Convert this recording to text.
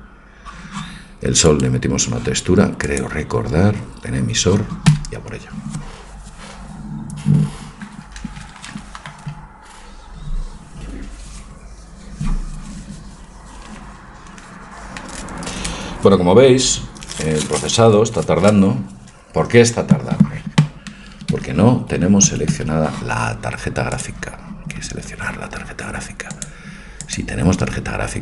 El sol le metimos una textura, creo recordar, en emisor, y a por ello. Bueno, como veis, el procesado está tardando. ¿Por qué está tardando? Porque no tenemos seleccionada la tarjeta gráfica. Hay que seleccionar la tarjeta gráfica. Si tenemos tarjeta gráfica,